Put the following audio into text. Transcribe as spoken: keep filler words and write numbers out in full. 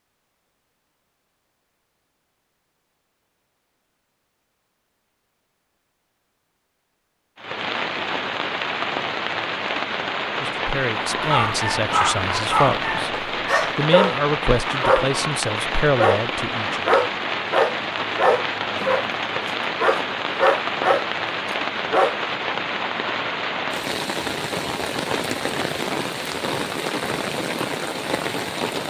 Mister Perry explains this exercise as follows. The men are requested to place themselves parallel to each other.